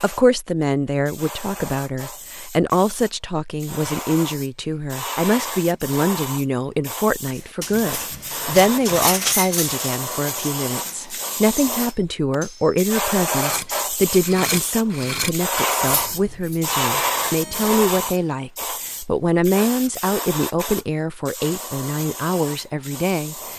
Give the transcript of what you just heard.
Of course the men there would talk about her, and all such talking was an injury to her. I must be up in London, you know, in a fortnight for good. Then they were all silent again for a few minutes. Nothing happened to her or in her presence that did not in some way connect itself with her misery. They tell me what they like, but when a man's out in the open air for 8 or 9 hours every day,